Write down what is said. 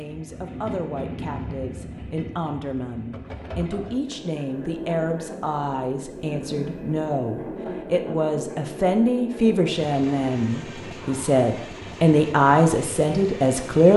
names of other white captives in Omdurman, and to each name the Arab's eyes answered no. It was Effendi Feversham then, he said, and the eyes assented as clearly